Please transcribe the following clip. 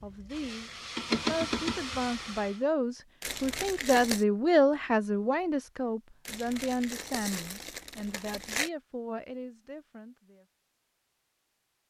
of these are kept advanced by those who think that the will has a wider scope than the understanding, and that therefore it is different.